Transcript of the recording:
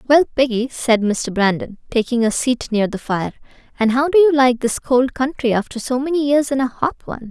"Well, Peggy," said Mr. Brandon, taking a seat near the fire, "and how do you like this cold country after so many years in a hot one?"